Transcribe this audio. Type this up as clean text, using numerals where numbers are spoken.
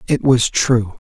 It was true.